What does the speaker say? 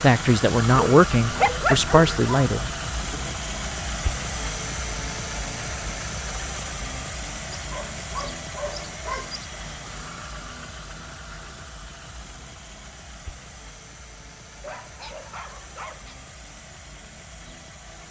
Factories that were not working were sparsely lighted.